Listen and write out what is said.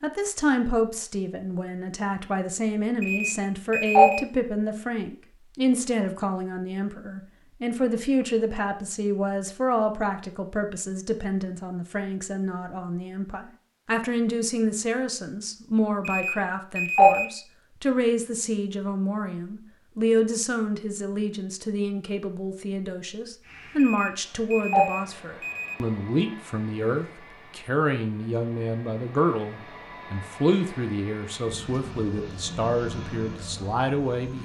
At this time Pope Stephen, when attacked by the same enemy, sent for aid to Pippin the Frank, instead of calling on the emperor, and for the future the papacy was, for all practical purposes, dependent on the Franks and not on the empire. After inducing the Saracens, more by craft than force, to raise the siege of Omorium, Leo disowned his allegiance to the incapable Theodosius and marched toward the Bosphorus. And leaped from the earth, carrying the young man by the girdle, and flew through the air so swiftly that the stars appeared to slide away